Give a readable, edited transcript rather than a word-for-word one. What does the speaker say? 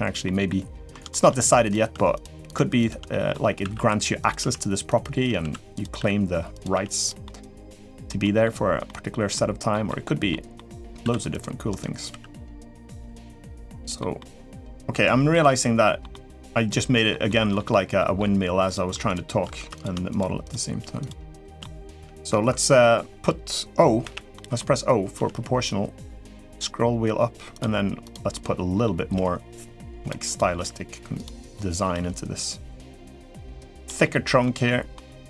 Actually, maybe it's not decided yet, but could be like it grants you access to this property and you claim the rights to be there for a particular set of time, or it could be loads of different cool things. So, okay, I'm realizing that I just made it again look like a windmill as I was trying to talk and model at the same time. So let's put O, let's press O for proportional, scroll wheel up, and then let's put a little bit more like stylistic design into this. Thicker trunk here,